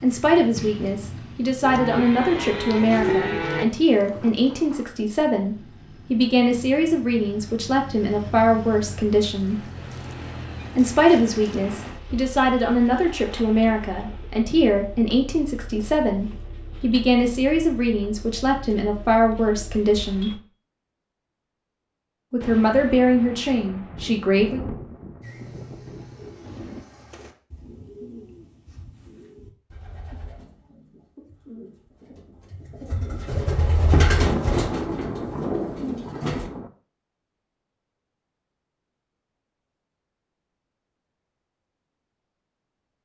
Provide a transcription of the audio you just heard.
In spite of his weakness, he decided on another trip to America, and here, in 1867, he began a series of readings which left him in a far worse condition. In spite of his weakness, he decided on another trip to America, and here, in 1867, he began a series of readings which left him in a far worse condition. With her mother bearing her train, she gravely